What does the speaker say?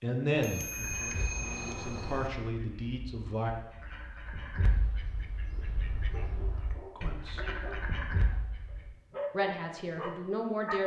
And then, impartially, the deeds of violence. Red Hats here who do no more dare